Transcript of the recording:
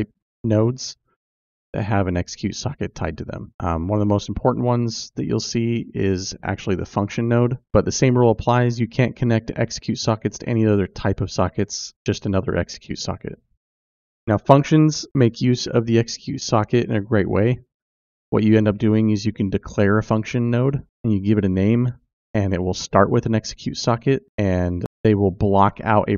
nodes that have an execute socket tied to them. One of the most important ones that you'll see is actually the function node, but the same rule applies. You can't connect execute sockets to any other type of sockets, just another execute socket. Now, functions make use of the execute socket in a great way. What you end up doing is you can declare a function node and you give it a name, and it will start with an execute socket, and they will block out a